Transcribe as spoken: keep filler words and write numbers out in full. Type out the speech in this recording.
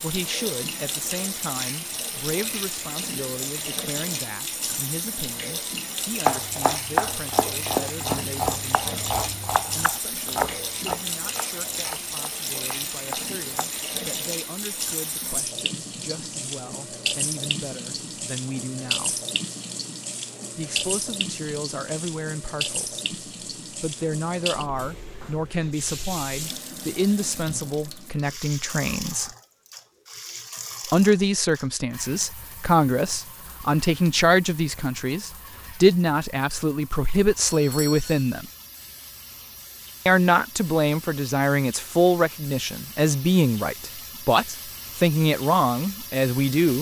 For he should, at the same time, brave the responsibility of declaring that, in his opinion, he understands their principles better than they do themselves, and especially should he not shirk that responsibility by asserting that they understood the question just as well and even better than we do now. The explosive materials are everywhere in parcels, but there neither are, nor can be supplied, the indispensable connecting trains. Under these circumstances, Congress, on taking charge of these countries, did not absolutely prohibit slavery within them. They are not to blame for desiring its full recognition as being right, but, thinking it wrong, as we do,